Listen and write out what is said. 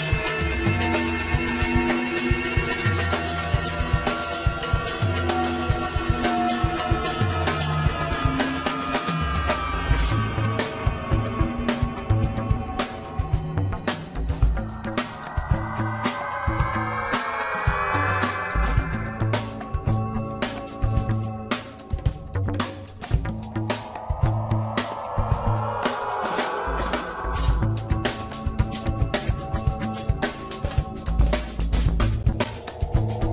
(no speech)